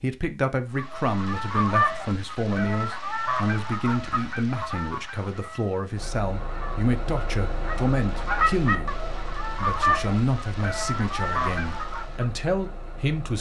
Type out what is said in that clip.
He had picked up every crumb that had been left from his former meals, and was beginning to eat the matting which covered the floor of his cell. "You may torture, torment, kill me, but you shall not have my signature again." "And tell him to